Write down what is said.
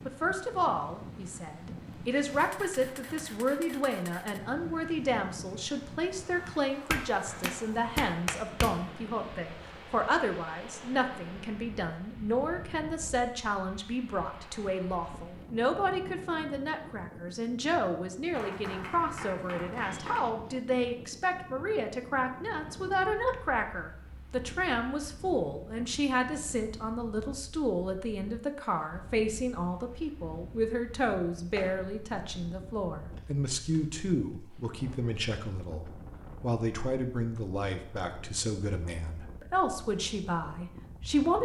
But first of all, he said, it is requisite that this worthy duenna and unworthy damsel should place their claim for justice in the hands of Don Quixote, for otherwise nothing can be done, nor can the said challenge be brought to a lawful. Nobody could find the nutcrackers, and Joe was nearly getting cross over it and asked how did they expect Maria to crack nuts without a nutcracker? The tram was full, and she had to sit on the little stool at the end of the car, facing all the people, with her toes barely touching the floor. And Maskew, too, will keep them in check a little, while they try to bring the life back to so good a man. What else would she buy? She wanted